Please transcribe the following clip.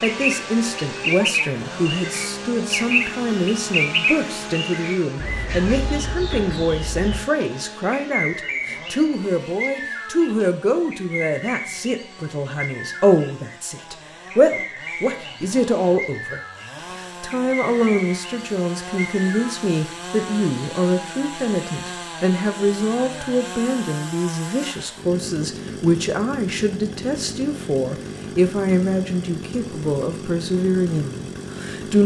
At this instant, Western, who had stood some time listening, burst into the room, and with his hunting voice and phrase cried out, "To her, boy, to her, go to her, that's it, little honeys, oh, that's it. Well, what, is it all over? Time alone, Mr. Jones, can convince me that you are a true penitent, and have resolved to abandon these vicious courses, which I should detest you for, if I imagined you capable of persevering in them.